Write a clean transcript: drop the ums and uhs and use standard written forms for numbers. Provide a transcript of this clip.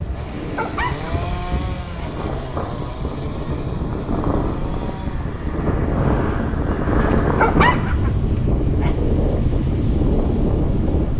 (no speech)